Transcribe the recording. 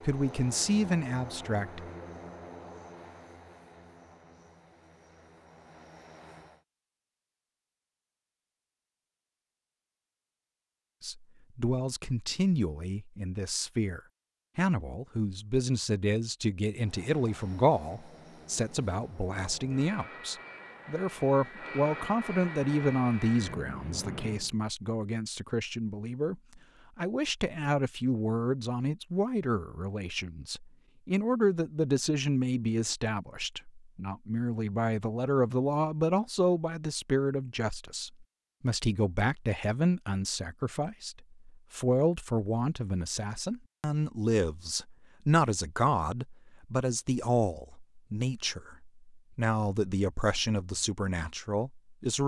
Could we conceive an abstract dwells continually in this sphere? Hannibal, whose business it is to get into Italy from Gaul, sets about blasting the Alps. Therefore, while confident that even on these grounds the case must go against a Christian believer, I wish to add a few words on its wider relations, in order that the decision may be established, not merely by the letter of the law, but also by the spirit of justice. Must he go back to heaven unsacrificed, foiled for want of an assassin? Man lives, not as a god, but as the all, nature, now that the oppression of the supernatural is